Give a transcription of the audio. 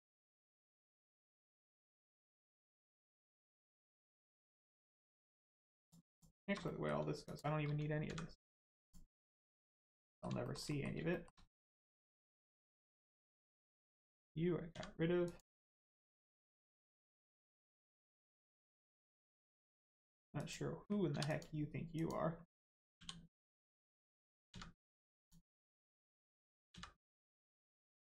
Actually, the way all this goes, I don't even need any of this. I'll never see any of it. You I got rid of. Not sure who in the heck you think you are.